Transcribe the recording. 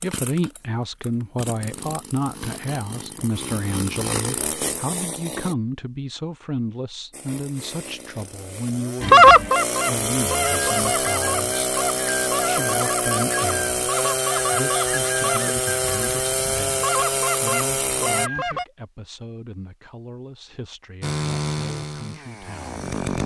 If it ain't asking what I ought not to ask, Mr. Angelo, how did you come to be so friendless and in such trouble when you were She walked on air. This was to be the greatest day, the most romantic episode in the colorless history of that little country town.